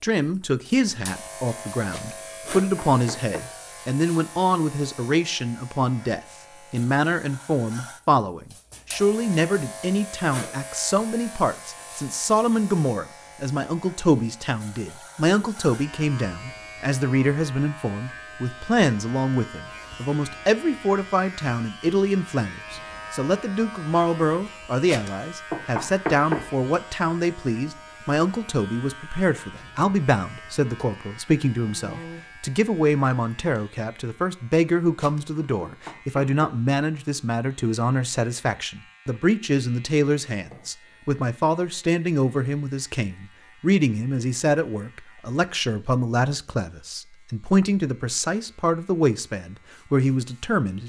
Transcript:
Trim took his hat off the ground, put it upon his head, and then went on with his oration upon death, in manner and form following. Surely never did any town act so many parts since Sodom and Gomorrah as my Uncle Toby's town did. My Uncle Toby came down, as the reader has been informed, with plans along with him of almost every fortified town in Italy and Flanders. So let the Duke of Marlborough, or the Allies, have set down before what town they pleased, my Uncle Toby was prepared for them. I'll be bound, said the corporal, speaking to himself, to give away my Montero cap to the first beggar who comes to the door, if I do not manage this matter to his honour's satisfaction. The breech is in the tailor's hands, with my father standing over him with his cane, reading him as he sat at work, a lecture upon the latus clavis, and pointing to the precise part of the waistband where he was determined